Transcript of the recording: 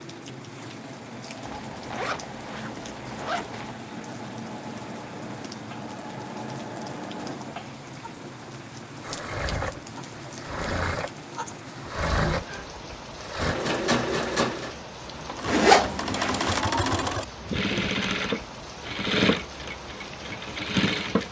(no speech)